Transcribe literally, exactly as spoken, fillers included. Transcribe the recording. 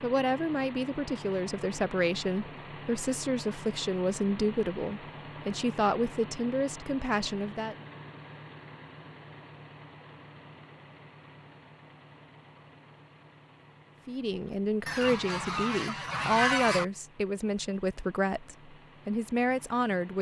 But whatever might be the particulars of their separation, her sister's affliction was indubitable, and she thought with the tenderest compassion of that feeding and encouraging as a duty. All the others, it was mentioned with regret, and his merits honored with